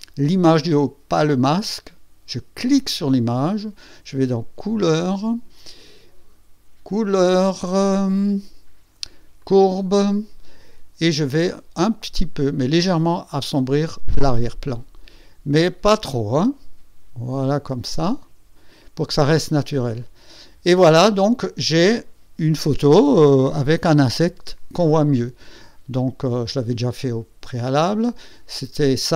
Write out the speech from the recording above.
l'image du haut, pas le masque. Je clique sur l'image, je vais dans couleur, courbe, et je vais un petit peu, mais légèrement assombrir l'arrière-plan. Mais pas trop, hein. Voilà, comme ça, pour que ça reste naturel. Et voilà, donc j'ai une photo avec un insecte qu'on voit mieux. Donc je l'avais déjà fait au préalable, c'était ça.